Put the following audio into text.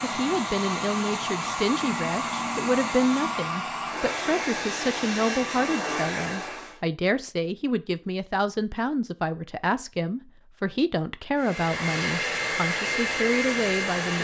If he had been an ill-natured, stingy wretch, it would have been nothing; but Frederick is such a noble-hearted fellow. I daresay he would give me £1,000 if I were to ask him, for he don't care about money." Consciously carried away by the